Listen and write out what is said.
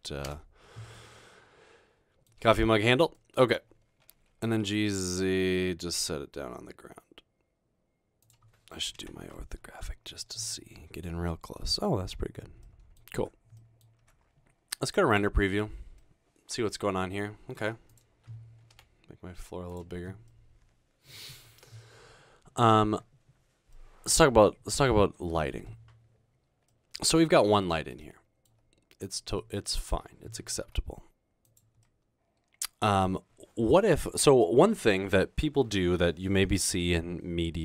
coffee mug handle. Okay. And then GZ, just set it down on the ground. I should do my orthographic just to see. Get in real close. Oh, that's pretty good. Cool. Let's go to render preview. See what's going on here. Okay. Make my floor a little bigger. Let's talk about lighting. So we've got one light in here. It's fine. It's acceptable. What if, so one thing that people do that you maybe see in media